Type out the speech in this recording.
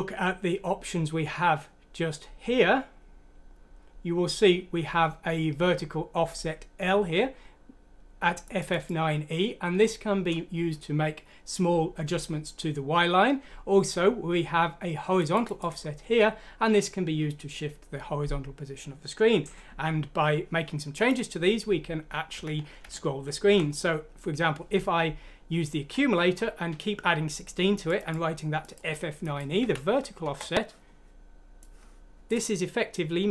look at the options we have just here, you will see we have a vertical offset L here at FF9E, and this can be used to make small adjustments to the Y line. Also, we have a horizontal offset here, and this can be used to shift the horizontal position of the screen. And by making some changes to these, we can actually scroll the screen. So, for example, if I use the accumulator and keep adding 16 to it and writing that to FF9E, the vertical offset, this is effectively